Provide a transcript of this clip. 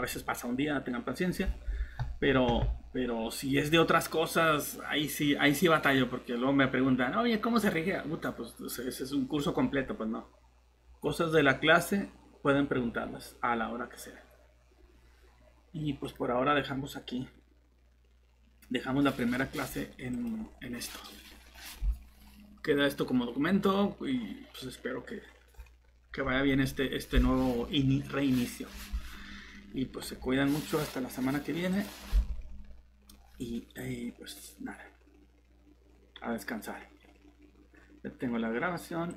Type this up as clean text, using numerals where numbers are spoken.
A veces pasa un día, tengan paciencia. Pero si es de otras cosas, ahí sí batallo, porque luego me preguntan, oye, ¿cómo se rige? Puta, pues ese es un curso completo, pues no. Cosas de la clase pueden preguntarlas a la hora que sea. Y pues por ahora dejamos aquí. Dejamos la primera clase en esto. Queda esto como documento y pues espero que vaya bien este nuevo reinicio. Y pues se cuidan mucho hasta la semana que viene. Y pues nada, a descansar. Ya tengo la grabación